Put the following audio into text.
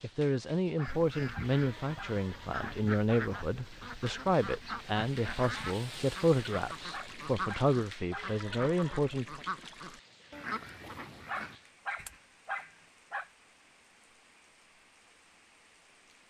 If there is any important manufacturing plant in your neighborhood, describe it, and, if possible, get photographs, for photography plays a very important